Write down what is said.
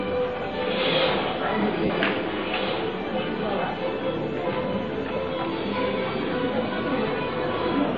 (no speech)